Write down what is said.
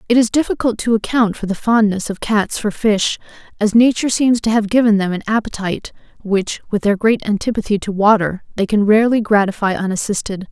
It is difficult to account for the fondness of cats for fish, as nature seems to have given them an appetite, which, with their great antipathy to water, they can rarely gratify unassisted.